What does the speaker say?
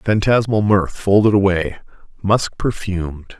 Phantasmal mirth folded away, musk perfumed.